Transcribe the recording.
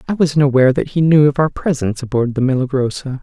I wasn't aware that he knew of our presence aboard the Milagrosa.